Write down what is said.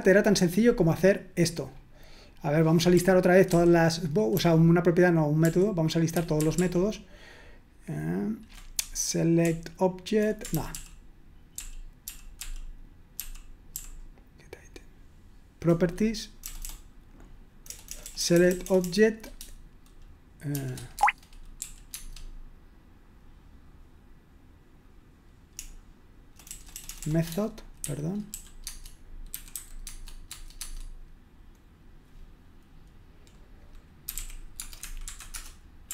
Era tan sencillo como hacer esto. A ver, vamos a listar otra vez todas las... O sea, una propiedad, no, un método. Vamos a listar todos los métodos. Select object... No. Properties. Select object. Method, perdón.